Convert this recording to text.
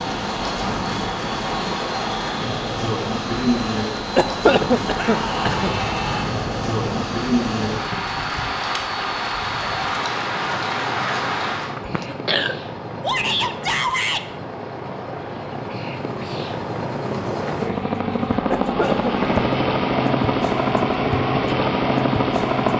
(no speech)